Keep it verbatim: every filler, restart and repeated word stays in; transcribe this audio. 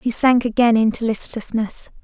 He sank again into listlessness.